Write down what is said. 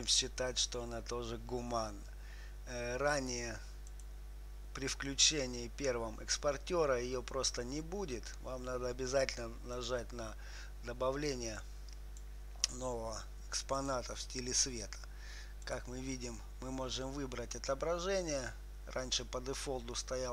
считать, что она тоже гуманна. Ранее при включении первым экспортера ее просто не будет. Вам надо обязательно нажать на добавление нового экспоната в стиле света. Как мы видим, мы можем выбрать отображение. Раньше по дефолту стоял